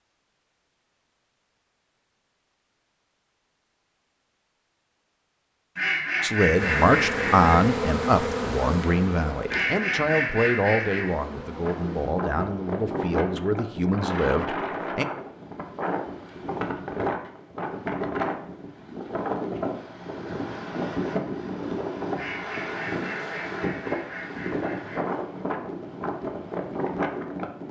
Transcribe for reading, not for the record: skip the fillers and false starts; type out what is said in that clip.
Sled marched on and up along Green Valley, and the child played all day long with the golden ball down in the little fields where the humans lived.